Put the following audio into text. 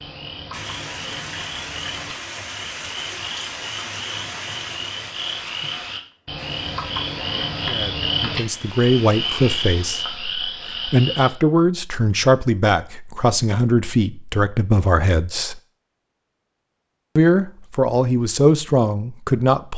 Against the gray-white cliff face, and afterwards turned sharply back, crossing 100 feet direct above our heads. Xavier, for all he was so strong, could not